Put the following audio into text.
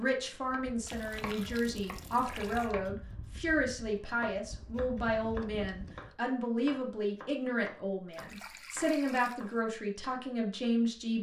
rich farming center in New Jersey, off the railroad, furiously pious, ruled by old men, unbelievably ignorant old men, sitting about the grocery talking of James G.